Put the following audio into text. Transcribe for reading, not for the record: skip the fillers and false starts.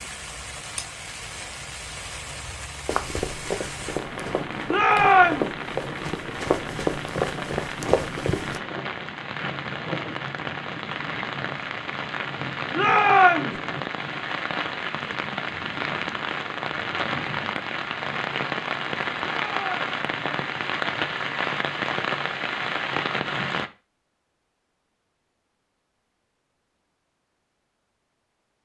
(no speech)